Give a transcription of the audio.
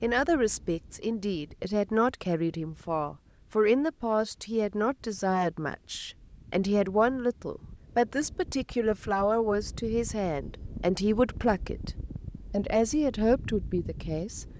In other respects, indeed, it had not carried him far, for in the past he had not desired much, and he had won little, but this particular flower was to his hand, and he would pluck it; and as he had hoped would be the case,